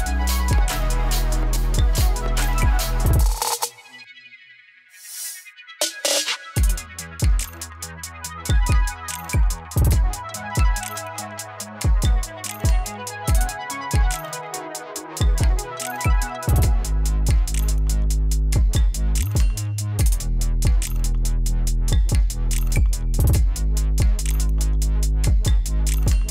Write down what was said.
(no speech)